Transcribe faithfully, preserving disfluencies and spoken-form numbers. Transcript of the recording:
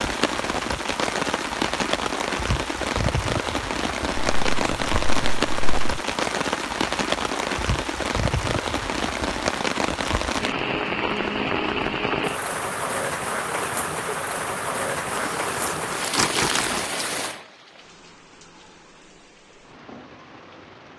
(no speech)